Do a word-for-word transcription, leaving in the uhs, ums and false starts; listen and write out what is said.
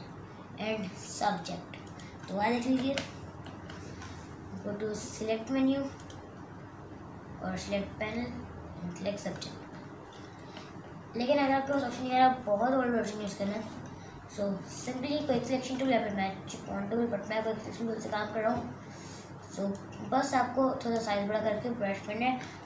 Add subject, तो वह देख लीजिए। गो टू सिलेक्ट मेन्यू और select panel and select subject. लेकिन अगर आपके पास ऑप्शन नहीं आ रहा, बहुत ओल्ड वर्जन यूज़ करना है, so simply quick selection tool या फिर मैं वांट टू बट मैं क्विक सिलेक्शन टूल से काम कर रहा हूँ। सो so, बस आपको थोड़ा साइज बड़ा करके ब्रश पेन है